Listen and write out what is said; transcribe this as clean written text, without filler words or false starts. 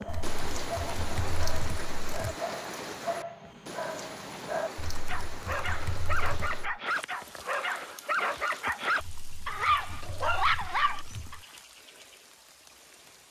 (no speech)